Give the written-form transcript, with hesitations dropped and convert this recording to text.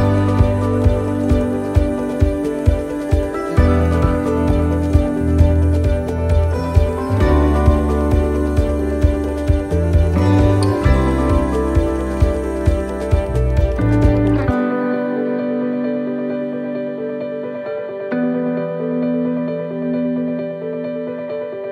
(no speech)